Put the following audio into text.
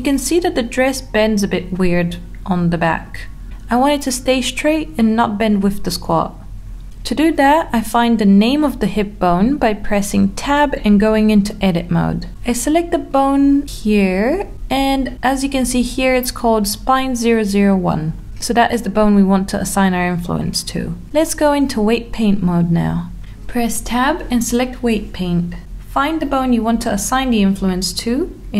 You can see that the dress bends a bit weird on the back. I want it to stay straight and not bend with the squat. To do that, I find the name of the hip bone by pressing tab and going into edit mode. I select the bone here, and as you can see here, it's called spine 001. So that is the bone we want to assign our influence to. Let's go into weight paint mode now. Press tab and select weight paint. Find the bone you want to assign the influence to.